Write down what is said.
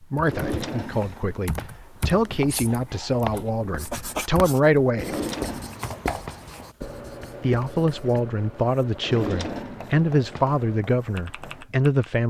Martha, he called quickly. Tell Casey not to sell out Waldron. Tell him right away. Theophilus Waldron thought of the children, and of his father, the governor, and of the family